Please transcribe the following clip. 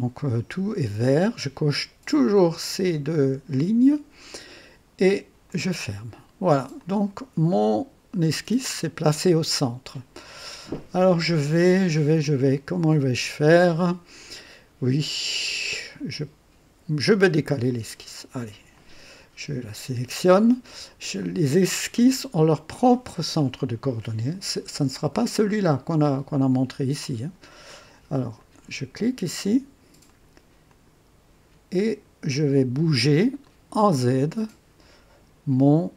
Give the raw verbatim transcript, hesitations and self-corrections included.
Donc euh, tout est vert, je coche toujours ces deux lignes et je ferme. Voilà, donc mon esquisse s'est placée au centre. Alors je vais, je vais, je vais, comment vais-je faire? Oui, je, je vais décaler l'esquisse. Allez, je la sélectionne. Je, les esquisses ont leur propre centre de coordonnées. Ça ne sera pas celui-là qu'on a, qu'on a montré ici. Hein. Alors, je clique ici. Et je vais bouger en Z mon